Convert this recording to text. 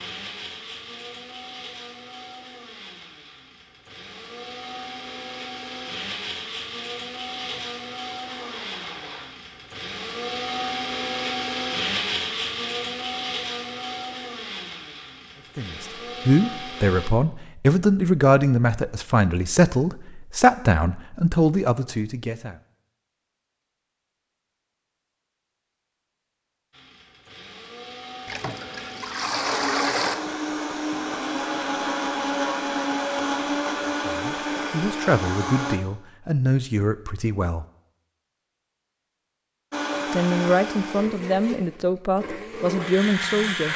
Who, thereupon, evidently regarding the matter as finally settled, sat down and told the other two to get out. He has travelled a good deal and knows Europe pretty well. Standing right in front of them in the towpath was a German soldier.